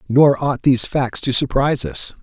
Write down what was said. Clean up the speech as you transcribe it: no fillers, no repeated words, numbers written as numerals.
Nor ought these facts to surprise us.